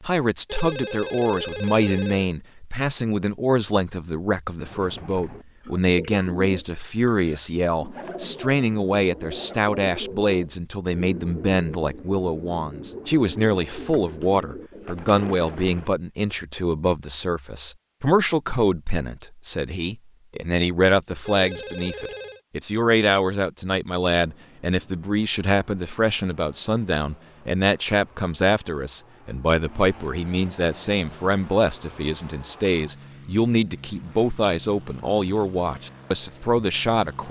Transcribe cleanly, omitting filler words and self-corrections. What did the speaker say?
Pirates tugged at their oars with might and main, passing within oar's length of the wreck of the first boat, when they again raised a furious yell, straining away at their stout ash blades until they made them bend like willow wands. She was nearly full of water, her gunwale being but an inch or two above the surface. "Commercial code pennant," said he, and then he read out the flags beneath it. "It's your 8 hours out tonight, my lad, and if the breeze should happen to freshen about sundown, and that chap comes after us, and by the piper he means that same, for I'm blessed if he isn't in stays, you'll need to keep both eyes open all your watch, as to throw the shot across